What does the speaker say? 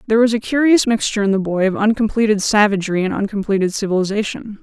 There was a curious mixture in the boy of uncompleted savagery and uncompleted civilization.